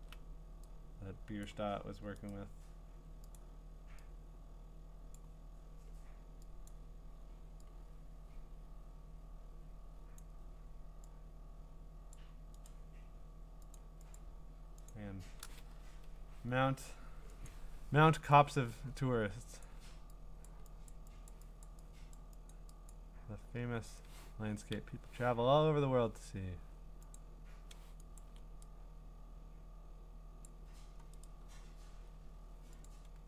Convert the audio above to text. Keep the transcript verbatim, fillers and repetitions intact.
that Bierstadt was working with. And Mount Mount Kopsev tourists. The famous landscape people travel all over the world to see.